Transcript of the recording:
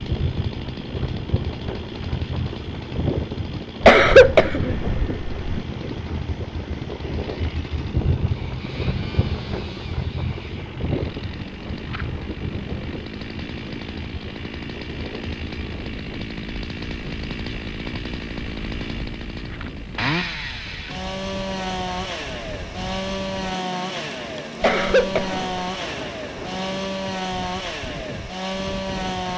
(no speech)